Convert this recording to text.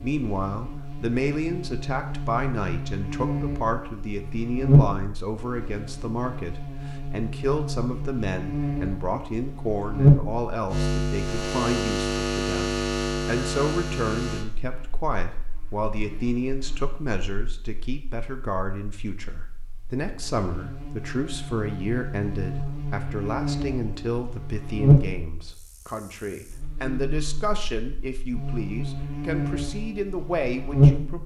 Meanwhile, the Malians attacked by night and took the part of the Athenian lines over against the market, and killed some of the men, and brought in corn and all else that they could find useful to them, and so returned and kept quiet, while the Athenians took measures to keep better guard in future. The next summer, the truce for a year ended, after lasting until the Pythian Games. Country, and the discussion, if you please, can proceed in the way which you propose.